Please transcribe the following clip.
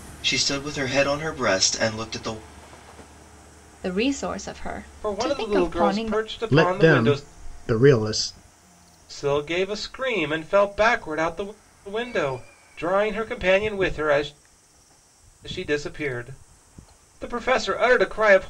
She stood with her head on her breast and looked at the resource of her. For one of the little girls perched upon the window, the realist, Syl gave a scream and fell backward out the window, drawing her companion with her as she disappeared. The professor uttered a cry of